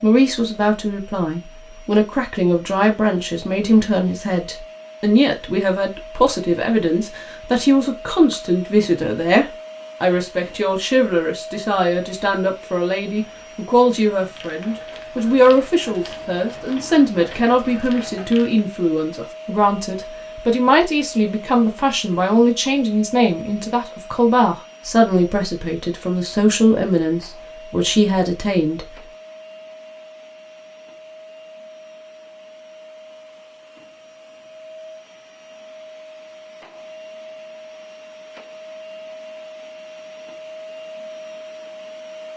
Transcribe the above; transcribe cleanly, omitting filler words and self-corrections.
Maurice was about to reply, when a crackling of dry branches made him turn his head. "And yet we have had positive evidence that he was a constant visitor there. I respect your chivalrous desire to stand up for a lady who calls you her friend, but we are officials first, and sentiment cannot be permitted to influence us." "Granted, but he might easily become the fashion by only changing his name into that of Colbert." Suddenly precipitated from the social eminence which he had attained,